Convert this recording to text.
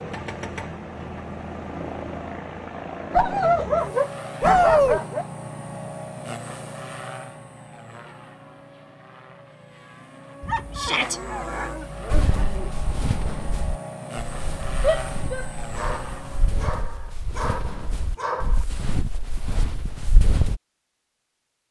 Shit!